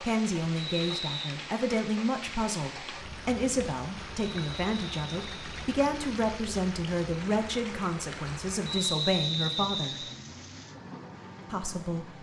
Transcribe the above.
Kenzie only gazed at her, evidently much puzzled, and Isabel, taking advantage of it, began to represent to her the wretched consequences of disobeying her father. Possible